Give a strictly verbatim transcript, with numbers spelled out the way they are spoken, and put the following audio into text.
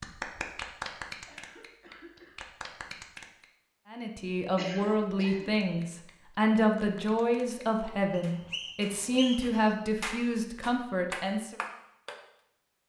Vanity of worldly things, and of the joys of heaven. It seemed to have diffused comfort and